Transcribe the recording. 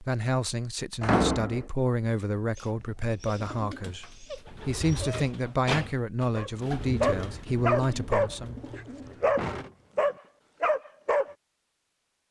Van Helsing sits in his study, poring over the record prepared by the Harkers. He seems to think that by accurate knowledge of all details, he will light upon some.